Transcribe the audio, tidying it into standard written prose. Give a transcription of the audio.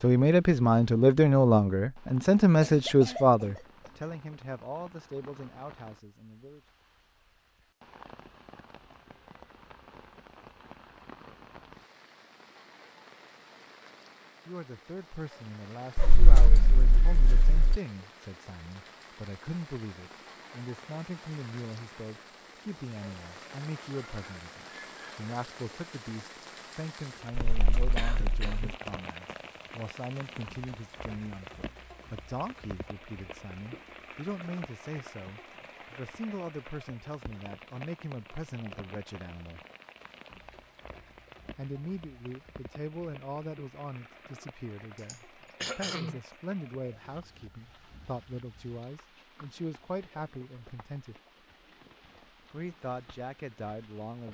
So he made up his mind to live there no longer, and sent a message to his father, telling him to have all the stables and outhouses in the village. "You are the third person in the last 2 hours who has told me the same thing," said Simon, but I couldn't believe it, and dismounting from the mule he said, "Keep the animal, I'll make you a present of it." The rascal took the beast, thanked him kindly, and rode on to join his comrades, while Simon continued his journey on foot. "A donkey!" repeated Simon. "You don't mean to say so. If a single other person tells me that, I'll make him a present of the wretched animal." And immediately the table and all that was on it disappeared again. That was a splendid way of housekeeping, thought Little Two Eyes, and she was quite happy and contented, for he thought Jack had died long ago.